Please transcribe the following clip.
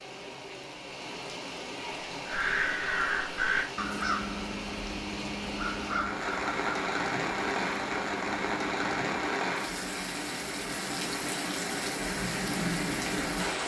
(no speech)